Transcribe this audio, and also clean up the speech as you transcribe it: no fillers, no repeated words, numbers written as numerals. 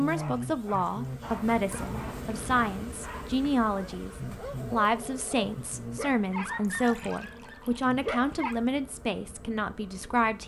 numerous books of law, of medicine, of science, genealogies, lives of saints, sermons, and so forth, which on account of limited space cannot be described